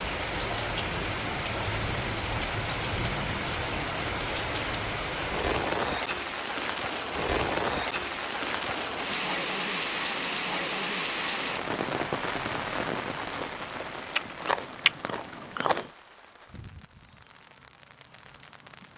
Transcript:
(no speech)